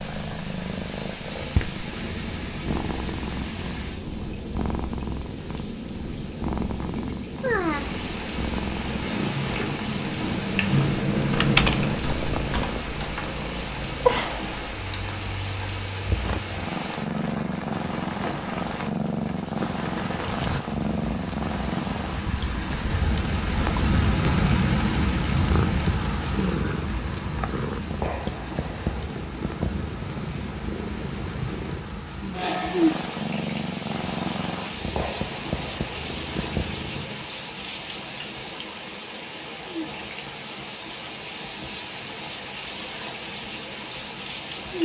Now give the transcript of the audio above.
(no speech)